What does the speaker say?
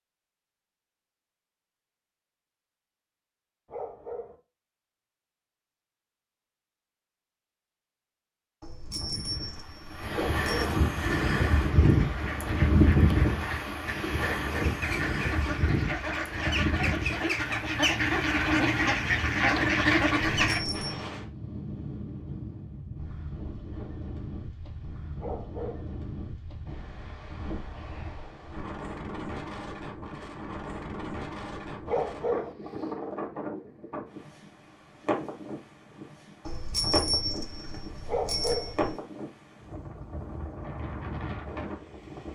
(no speech)